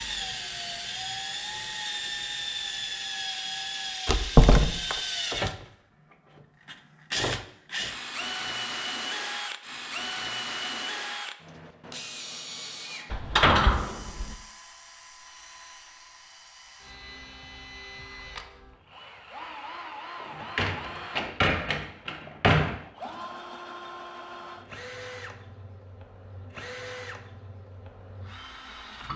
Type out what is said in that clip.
(no speech)